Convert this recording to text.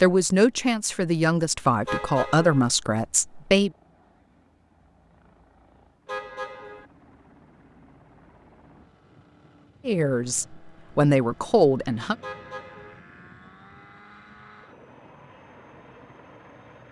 There was no chance for the youngest 5 to call other muskrats baby. Bears when they were cold and hungry.